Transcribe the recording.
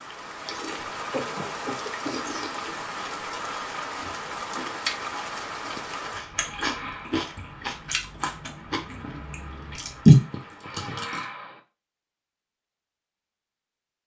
(no speech)